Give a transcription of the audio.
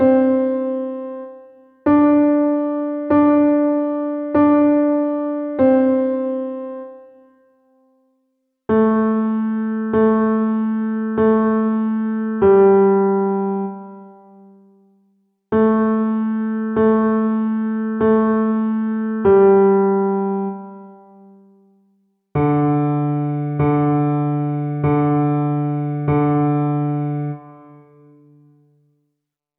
(no speech)